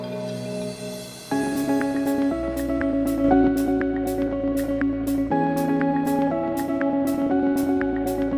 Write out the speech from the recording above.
(no speech)